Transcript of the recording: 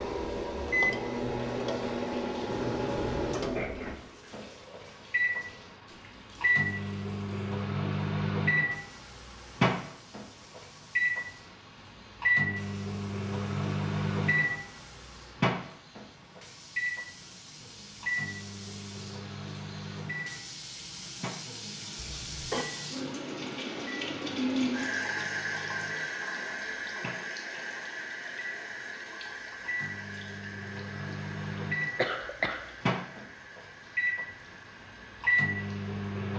(no speech)